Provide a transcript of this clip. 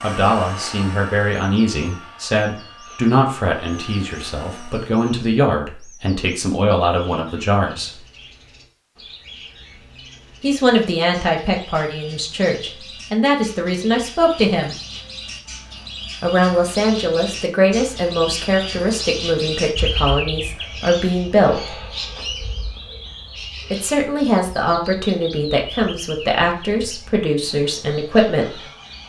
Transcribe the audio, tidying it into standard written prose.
Abdallah, seeing her very uneasy, said, "Do not fret and tease yourself, but go into the yard and take some oil out of one of the jars." "He's one of the anti-peck party in this church, and that is the reason I spoke to him." Around Los Angeles, the greatest and most characteristic moving picture colonies are being built. It certainly has the opportunity that comes with the actors, producers, and equipment.